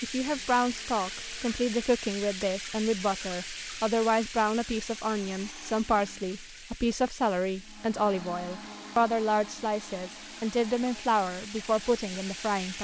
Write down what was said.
If you have brown stock, complete the cooking with this and with butter. Otherwise brown a piece of onion, some parsley, a piece of celery, and olive oil, rather large slices, and dip them in flour before putting in the frying pan.